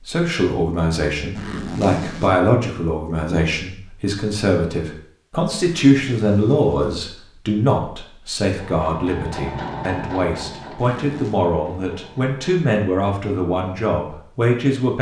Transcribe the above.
Social organisation, like biological organisation, is conservative. Constitutions and laws do not safeguard liberty and waste. Pointed the moral that when two men were after the one job, wages were